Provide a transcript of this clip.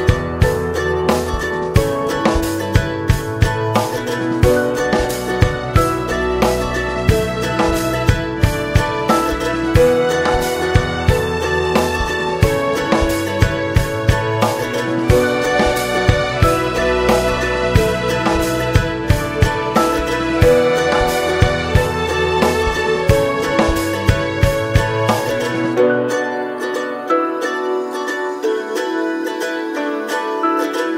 (no speech)